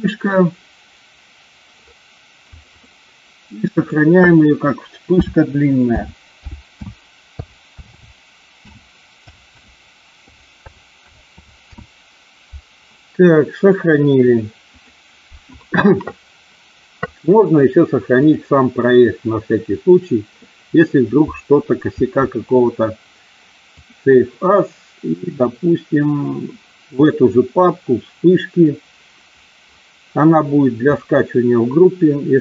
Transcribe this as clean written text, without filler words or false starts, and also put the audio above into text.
Вспышка. И сохраняем ее как вспышка длинная. Так, сохранили. Можно еще сохранить сам проект на всякий случай, если вдруг что-то, косяка какого-то Save As, и, допустим, в эту же папку вспышки. Она будет для скачивания в группе.